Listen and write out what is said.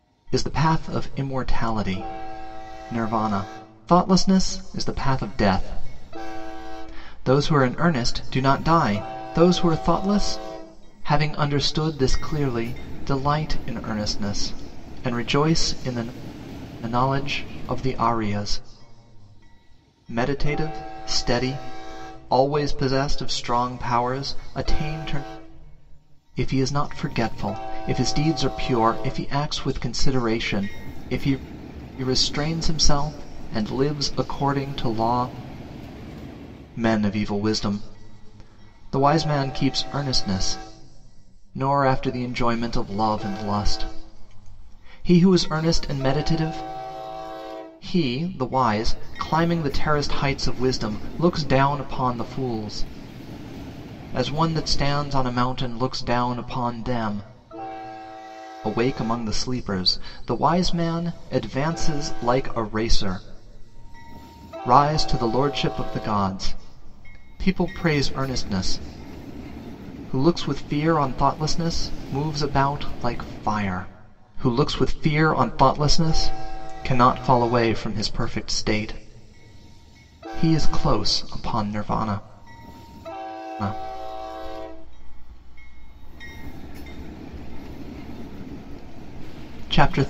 is the path of immortality, Nirvana. Thoughtlessness is the path of death. Those who are in earnest do not die. Those who are thoughtless, having understood this clearly, delight in earnestness, and rejoice in the knowledge of the Aryas. Meditative, steady, always possessed of strong powers, attain if he is not forgetful, if his deeds are pure, if he acts with consideration, if he restrains himself and lives according to law. Men of evil wisdom. The wise man keeps earnestness, nor after the enjoyment of love and lust. He who is earnest and meditative, he, the wise, climbing the terraced heights of wisdom, looks down upon the fools, as one that stands on a mountain looks down upon them. Awake among the sleepers, the wise man advances like a racer. Rise to the lordship of the gods. People praise earnestness. Who looks with fear on thoughtlessness moves about like fire. Who looks with fear on thoughtlessness cannot fall away from his perfect state. He is close upon Nirvana. Chapter